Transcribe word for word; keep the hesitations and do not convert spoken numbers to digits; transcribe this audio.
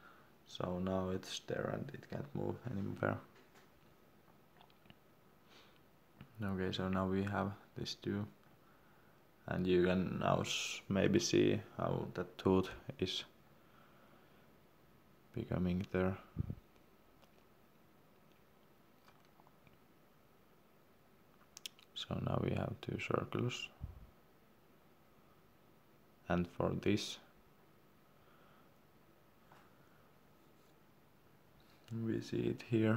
So now it's there and it can't move anywhere. Okay, so now we have this too. And you can now maybe see how that tooth is becoming there. So now we have two circles. And for this, we see it here.